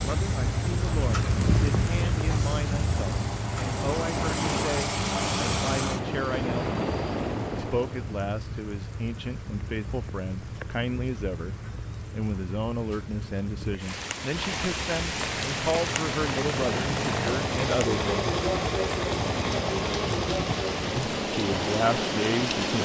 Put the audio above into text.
Mother, I've seen the Lord, his hand in mine also. And oh, I heard him say, By my chair I knelt. He spoke at last to his ancient and faithful friend, kindly as ever, and with his own alertness and decision. Then she kissed them and called for her little brothers, Gert and Adolphe. She at last gazed into